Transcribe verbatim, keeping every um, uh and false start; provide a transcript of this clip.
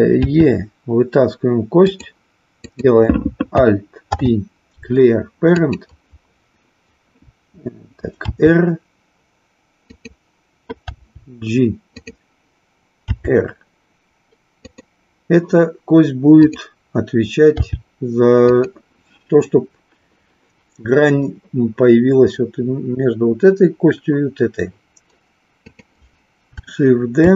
Е. Вытаскиваем кость. Делаем Alt-P. Clear Parent. Так, R. G. R. Эта кость будет отвечать за то, чтобы грань появилась вот между вот этой костью и вот этой. Shift D.